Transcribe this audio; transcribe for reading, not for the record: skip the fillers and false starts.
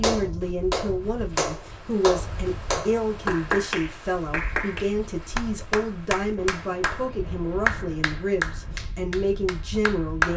humouredly until one of them, who was an ill-conditioned fellow, began to tease old Diamond by poking him roughly in the ribs, and making general game